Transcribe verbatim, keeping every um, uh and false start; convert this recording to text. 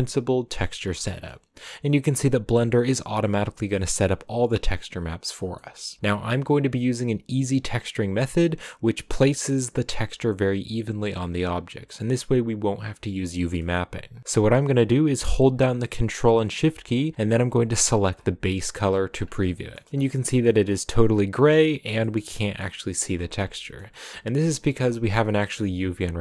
Sensible texture setup, and you can see that Blender is automatically going to set up all the texture maps for us. Now I'm going to be using an easy texturing method which places the texture very evenly on the objects, and this way we won't have to use U V mapping. So what I'm going to do is hold down the Control and Shift key, and then I'm going to select the base color to preview it. And you can see that it is totally gray and we can't actually see the texture. And this is because we haven't actually U V unwrapped